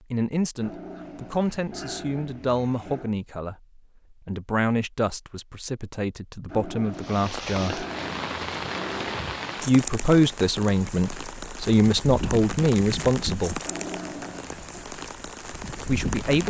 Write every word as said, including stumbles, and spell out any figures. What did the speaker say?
In an instant the contents assumed a dull mahogany colour, and a brownish dust was precipitated to the bottom of the glass jar. You proposed this arrangement, so you must not hold me responsible. We shall be able